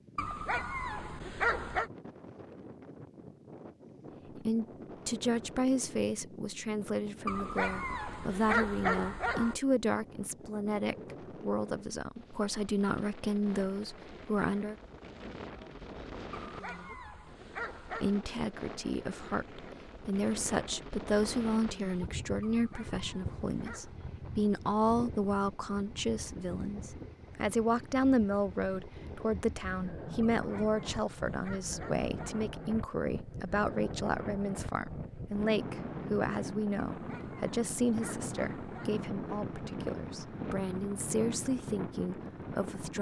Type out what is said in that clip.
And to judge by his face was translated from the glare of that arena into a dark and splenetic world of his own. Of course, I do not reckon those who are under integrity of heart, and there are such, but those who volunteer an extraordinary profession of holiness, being all the while conscious villains. As he walked down the mill road toward the town, he met Lord Chelford on his way to make inquiry about Rachel at Redmond's farm, and Lake, who, as we know, had just seen his sister, gave him all particulars. Brandon, seriously thinking of withdrawing